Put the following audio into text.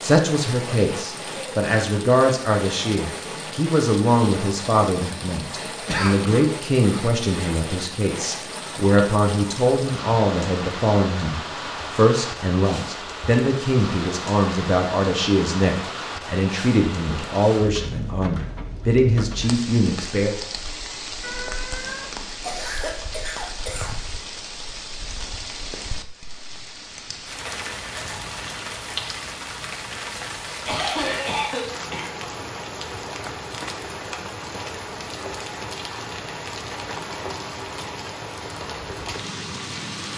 Such was her case, but as regards Ardashir, he was alone with his father that night, and the great king questioned him of his case, whereupon he told him all that had befallen him, first and last. Then the king threw his arms about Ardashir's neck, and entreated him with all worship and honor, bidding his chief eunuch spare.